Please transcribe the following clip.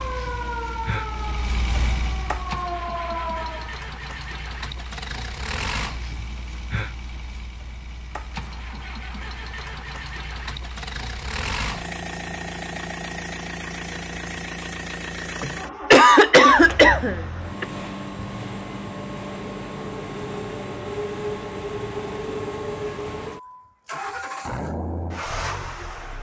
(no speech)